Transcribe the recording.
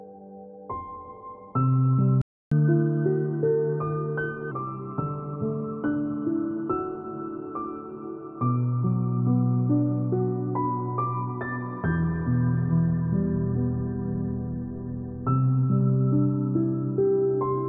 (no speech)